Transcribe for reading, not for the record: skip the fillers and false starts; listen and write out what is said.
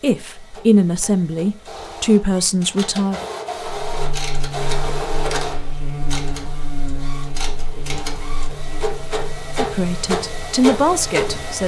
If, in an assembly, 2 persons retire. Separated. It's in the basket, said